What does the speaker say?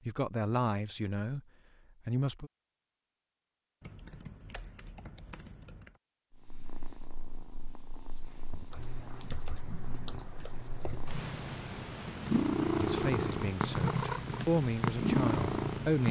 You've got their lives, you know, and you must put... His face is being soaked. Before me was a child, only